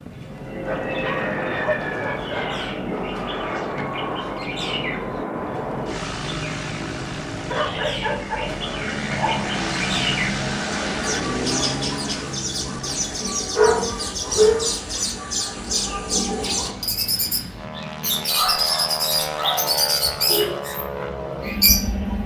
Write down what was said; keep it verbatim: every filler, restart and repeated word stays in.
(no speech)